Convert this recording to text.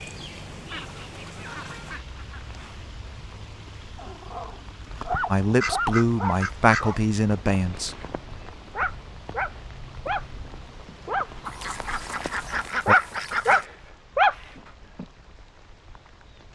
My lips blue, my faculties in abeyance.